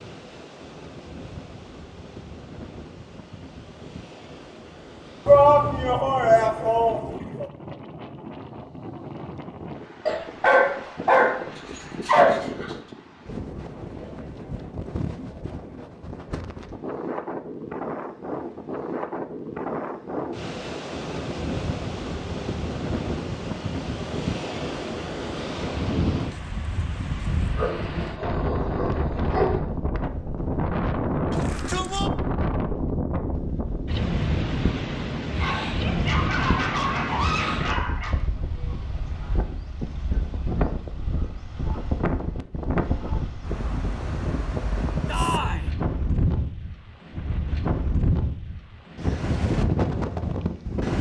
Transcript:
Fuck your asshole!